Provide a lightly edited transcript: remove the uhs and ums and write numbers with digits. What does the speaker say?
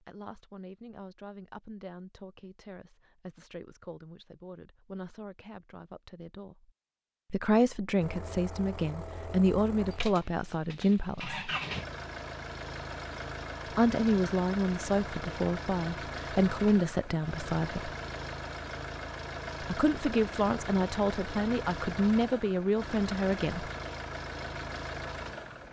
At last one evening I was driving up and down Torquay Terrace, as the street was called in which they boarded, when I saw a cab drive up to their door. The craze for drink had seized him again, and he ordered me to pull up outside a gin palace. Aunt Emmy was lying on the sofa before a fire, and Clorinda sat down beside her. I couldn't forgive Florence, and I told her plainly I could never be a real friend to her again.